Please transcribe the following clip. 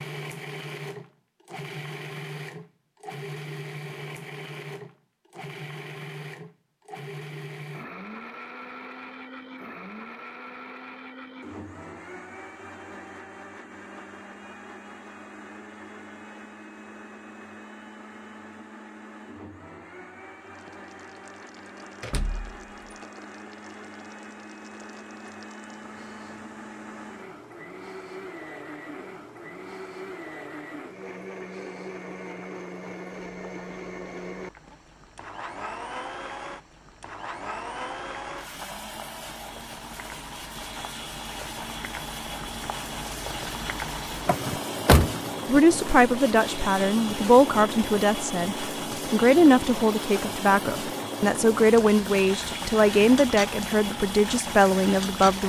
Produced a pipe of the Dutch pattern, with the bowl carved into a death's head, and great enough to hold a cake of tobacco, and that so great a wind waged, till I gained the deck and heard the prodigious bellowing of above the